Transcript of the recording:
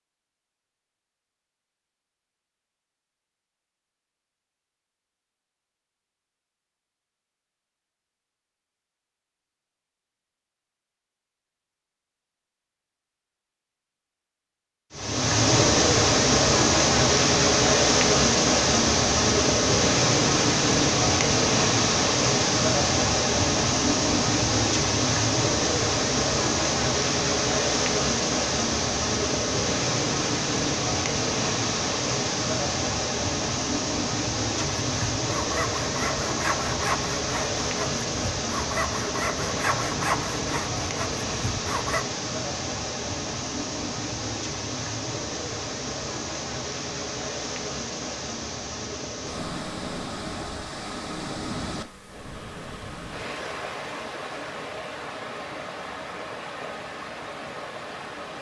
(no speech)